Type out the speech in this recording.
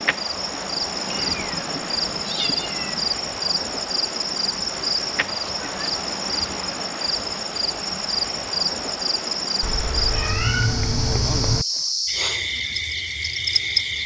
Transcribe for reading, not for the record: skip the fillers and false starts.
(no speech)